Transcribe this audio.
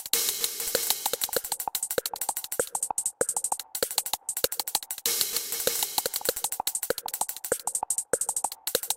(no speech)